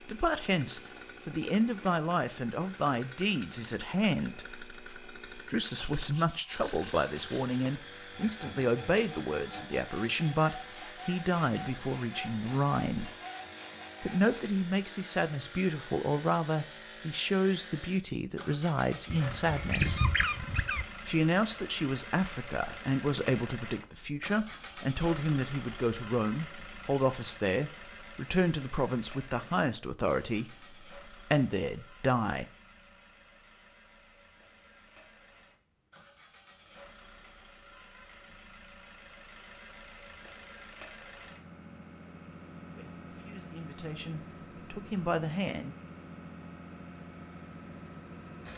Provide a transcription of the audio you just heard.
Depart hence, for the end of thy life and of thy deeds is at hand." Drusus was much troubled by this warning, and instantly obeyed the words of the apparition, but he died before reaching the Rhine. But note that he makes his sadness beautiful, or rather he shows the beauty that resides in sadness. She announced that she was Africa, and was able to predict the future, and told him that he would go to Rome, hold office there, return to the province with the highest authority, and there die. When he refused the invitation, took him by the hand,